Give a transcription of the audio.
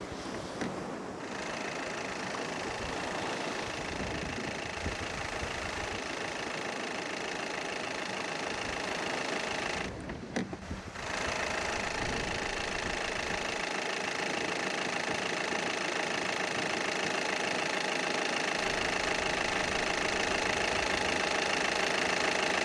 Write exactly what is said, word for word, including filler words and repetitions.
(no speech)